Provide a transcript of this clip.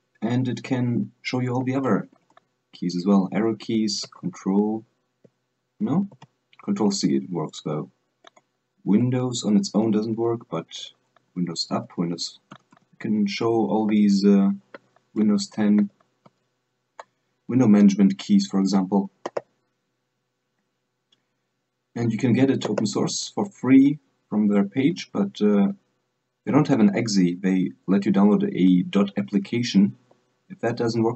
and it can show you all the other keys as well. Arrow keys, Control, no? Control C it works though. Windows on its own doesn't work, but Windows up, Windows can show all these Windows 10 window management keys, for example. And you can get it open source for free from their page, but they don't have an exe. They let you download a .application. If that doesn't work